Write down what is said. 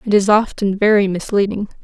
It is often very misleading.